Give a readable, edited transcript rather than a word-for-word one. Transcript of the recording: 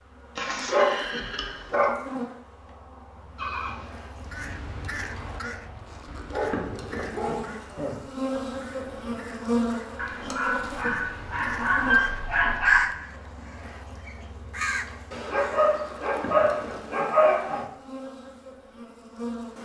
(no speech)